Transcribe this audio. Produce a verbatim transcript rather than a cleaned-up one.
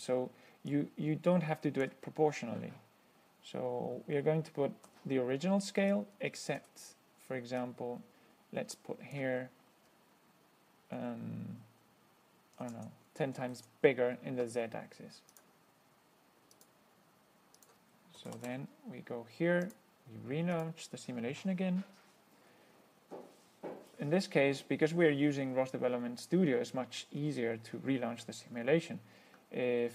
So you, you don't have to do it proportionally. So we are going to put the original scale, except, for example, let's put here, um, I don't know, ten times bigger in the z-axis. So then we go here, we relaunch the simulation again. In this case, because we are using R O S Development Studio, it's much easier to relaunch the simulation. If